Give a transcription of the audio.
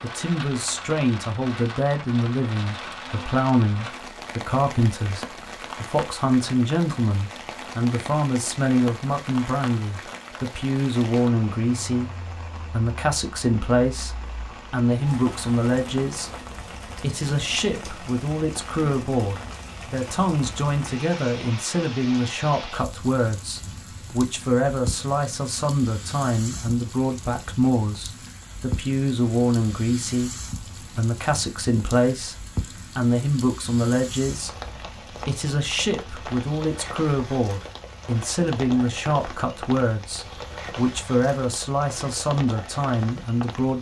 The timbers strain to hold the dead and the living, the ploughmen, the carpenters, the fox-hunting gentlemen, and the farmers smelling of mutton brandy. The pews are worn and greasy, and the cassocks in place, and the hymn books on the ledges. It is a ship with all its crew aboard, their tongues joined together in syllabing the sharp-cut words, which forever slice asunder time and the broad-backed moors. The pews are worn and greasy, and the cassocks in place, and the hymn books on the ledges. It is a ship with all its crew aboard, in syllabing the sharp-cut words, which forever slice asunder time and the broad